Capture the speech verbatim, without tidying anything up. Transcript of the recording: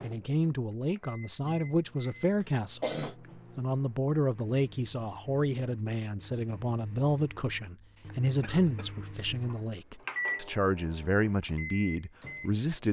and he came to a lake on the side of which was a fair castle. And on the border of the lake he saw a hoary-headed man sitting upon a velvet cushion, and his attendants were fishing in the lake. Charges very much indeed resisted